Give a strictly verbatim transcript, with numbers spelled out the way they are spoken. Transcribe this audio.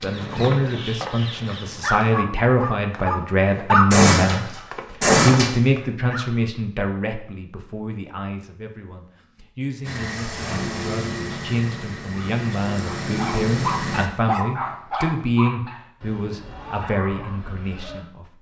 and the cornered dysfunction of a society terrified by the dread unknown menace. He was to make the transformation directly before the eyes of everyone, using the necessary drug which changed him from a young man of good parents and family to the being who was a very incarnation of